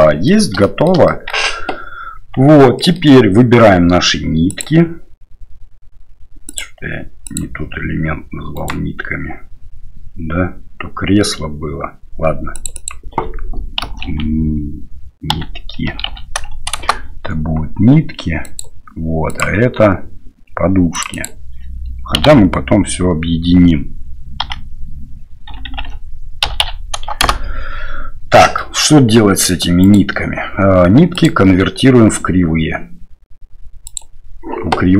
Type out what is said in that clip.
Есть, готово. Вот, теперь выбираем наши нитки. Что-то я не тот элемент назвал нитками. Да, то кресло было. Ладно. Нитки. Это будут нитки. Вот, а это подушки. Хотя мы потом все объединим. Так, что делать с этими нитками? Нитки конвертируем в кривые. У кривых